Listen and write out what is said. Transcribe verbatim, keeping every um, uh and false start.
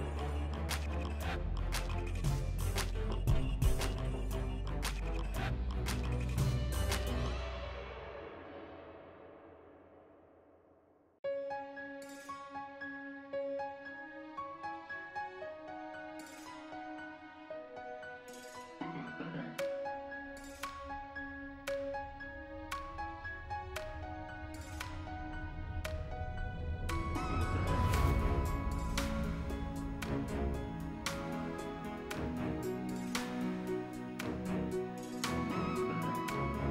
(no speech)